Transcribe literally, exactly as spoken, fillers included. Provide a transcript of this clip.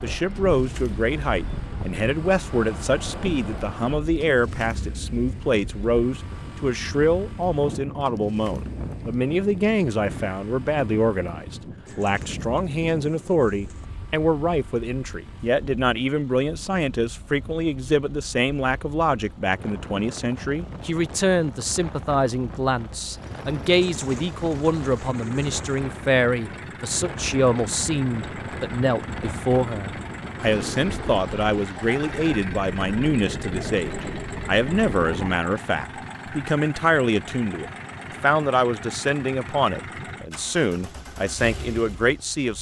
The ship rose to a great height and headed westward at such speed that the hum of the air past its smooth plates rose to a shrill, almost inaudible moan. But many of the gangs I found were badly organized, lacked strong hands and authority, and were rife with intrigue. Yet did not even brilliant scientists frequently exhibit the same lack of logic back in the twentieth century? He returned the sympathizing glance and gazed with equal wonder upon the ministering fairy, for such she almost seemed, that knelt before her. I have since thought that I was greatly aided by my newness to this age. I have never, as a matter of fact, become entirely attuned to it, found that I was descending upon it, and soon I sank into a great sea of